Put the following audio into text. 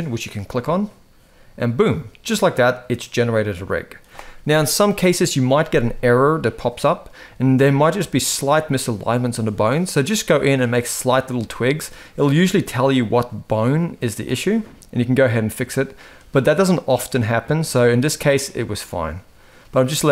which you can click on, and boom, just like that, it's generated a rig. Now, in some cases, you might get an error that pops up, and there might just be slight misalignments on the bone. So just go in and make slight little twigs. It'll usually tell you what bone is the issue, and you can go ahead and fix it. But that doesn't often happen. So in this case, it was fine. But I'm just